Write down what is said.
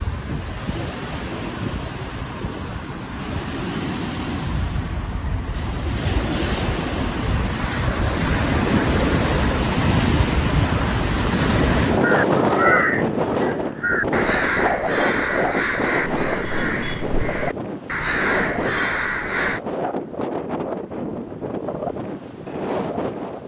(no speech)